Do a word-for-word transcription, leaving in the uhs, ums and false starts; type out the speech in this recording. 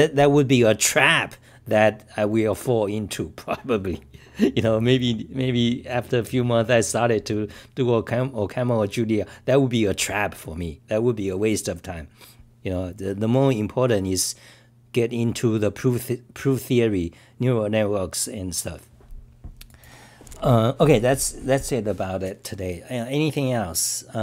That would be a trap that I will fall into probably. You know, maybe maybe after a few months I started to do Occamo, Occamo or Julia. That would be a trap for me. That would be a waste of time. You know, the, the more important is get into the proof th proof theory, neural networks and stuff. Uh, okay, that's that's it about it today. Uh, anything else? Uh,